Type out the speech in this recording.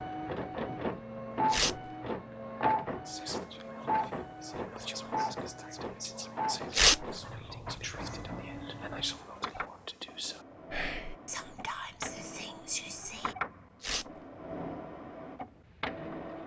Sometimes the things you see.